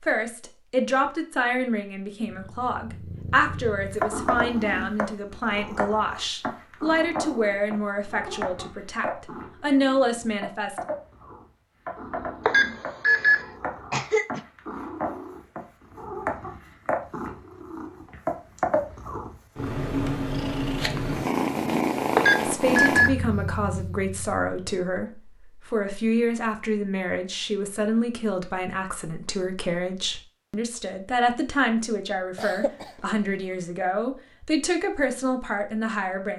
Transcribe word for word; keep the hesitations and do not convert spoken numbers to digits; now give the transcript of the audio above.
First, it dropped its iron ring and became a clog. Afterwards, it was fined down into the pliant galosh, lighter to wear and more effectual to protect, a no less manifest fated to become a cause of great sorrow to her. For a few years after the marriage, she was suddenly killed by an accident to her carriage. Understood that at the time to which I refer, a hundred years ago, they took a personal part in the higher branch